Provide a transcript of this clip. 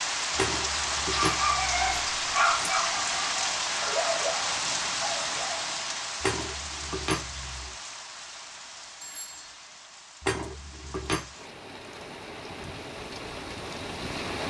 (no speech)